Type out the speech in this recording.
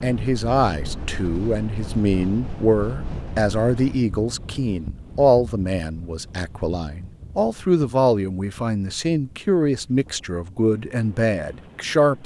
And his eyes, too, and his mien were, as are the eagle's, keen. All the man was aquiline. All through the volume we find the same curious mixture of good and bad, sharp